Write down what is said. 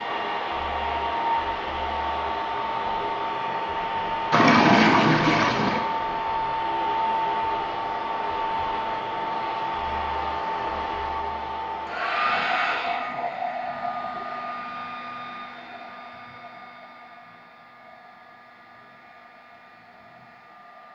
(no speech)